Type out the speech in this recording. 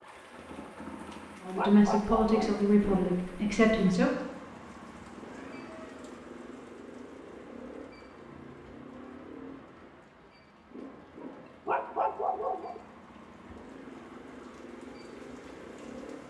Domestic politics of the Republic, accepting so.